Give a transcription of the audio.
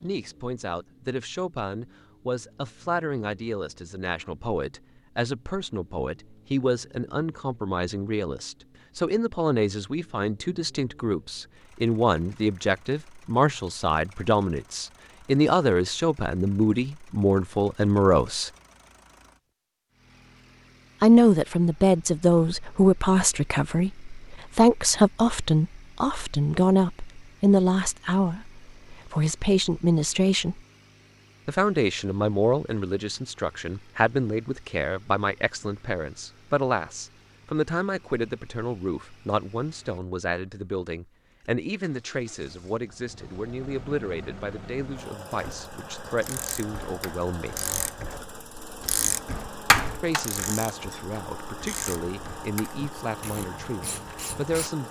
Niecks points out that if Chopin was a flattering idealist as a national poet, as a personal poet, he was an uncompromising realist. So in the Polonaises, we find two distinct groups. In one, the objective, martial side predominates. In the other is Chopin, the moody, mournful, and morose. I know that from the beds of those who were past recovery, thanks have often gone up in the last hour for his patient ministration. The foundation of my moral and religious instruction had been laid with care by my excellent parents, but alas, from the time I quitted the paternal roof, not one stone was added to the building, and even the traces of what existed were nearly obliterated by the deluge of vice which threatened soon to overwhelm me. Traces of the master throughout, particularly in the E-flat minor trio, but there are some